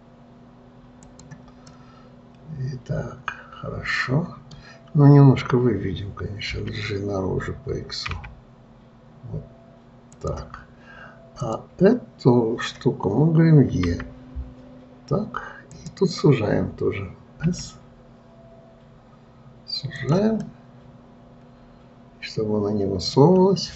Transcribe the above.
Итак, хорошо. Ну, немножко выведем, конечно, рыжий наружу по иксу. Вот так. А эту штуку мы говорим Е. Так. И тут сужаем тоже. S. Сужаем, чтобы она не высовывалась.